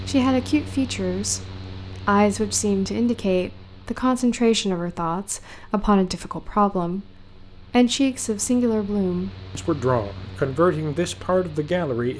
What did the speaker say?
She had acute features, eyes which seemed to indicate the concentration of her thoughts upon a difficult problem, and cheeks of singular bloom. Were drawn, converting this part of the gallery